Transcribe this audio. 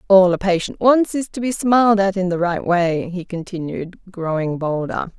All a patient wants is to be smiled at in the right way, he continued, growing bolder.